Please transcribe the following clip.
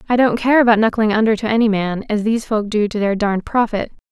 I don't care about knuckling under to any man, as these folk do to their darned prophet.